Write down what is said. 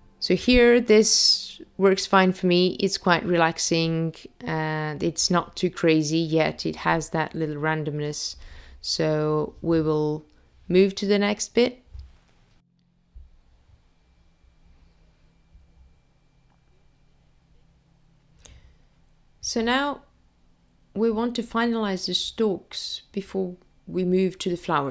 So here, this works fine for me. It's quite relaxing and it's not too crazy yet. It has that little randomness. So we will move to the next bit. So now we want to finalize the stalks before we move to the flowers.